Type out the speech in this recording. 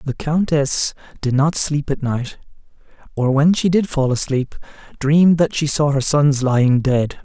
The Countess did not sleep at night, or when she did fall asleep, dreamed that she saw her sons lying dead.